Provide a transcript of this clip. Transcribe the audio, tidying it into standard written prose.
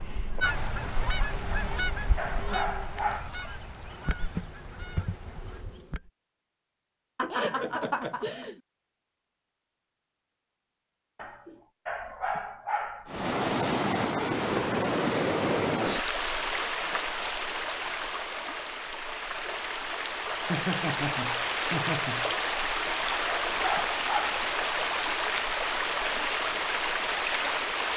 (no speech)